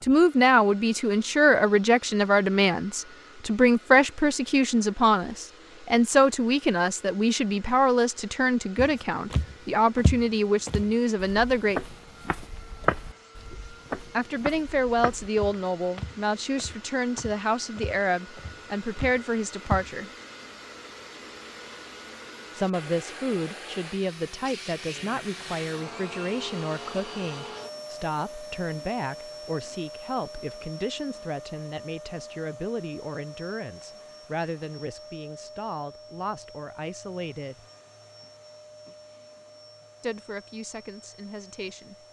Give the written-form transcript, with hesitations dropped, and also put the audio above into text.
To move now would be to ensure a rejection of our demands, to bring fresh persecutions upon us, and so to weaken us that we should be powerless to turn to good account the opportunity which the news of another great... After bidding farewell to the old noble, Malchus returned to the house of the Arab and prepared for his departure. Some of this food should be of the type that does not require refrigeration or cooking. Stop, turn back, or seek help if conditions threaten that may test your ability or endurance, rather than risk being stalled, lost, or isolated. Stood for a few seconds in hesitation.